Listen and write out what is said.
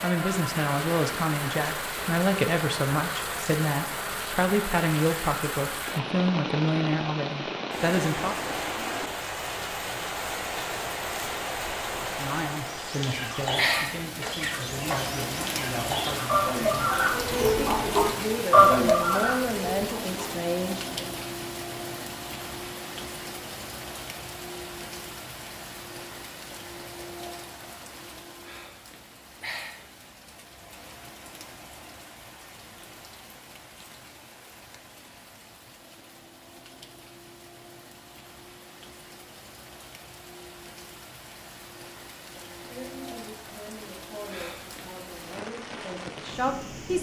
I'm in business now as well as Tommy and Jack, and I like it ever so much, said Matt, proudly patting the old pocketbook and feeling like a millionaire already. That isn't possible. Miles, said Mrs. Dale, beginning to see for the more romantic and strange. Shop, he